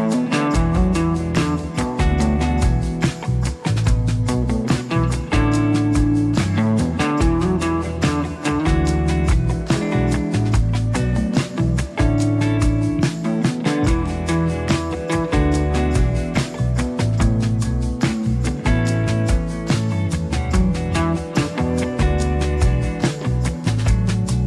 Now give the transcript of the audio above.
(no speech)